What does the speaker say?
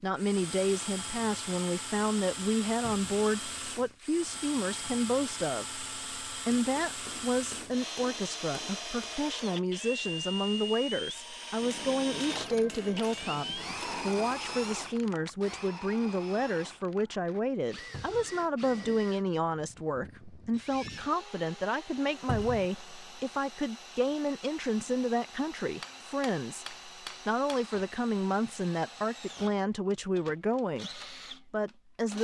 Not many days had passed when we found that we had on board what few steamers can boast of, and that was an orchestra of professional musicians among the waiters. I was going each day to the hilltop to watch for the steamers which would bring the letters for which I waited. I was not above doing any honest work, and felt confident that I could make my way if I could gain an entrance into that country. Friends, not only for the coming months in that Arctic land to which we were going, but as the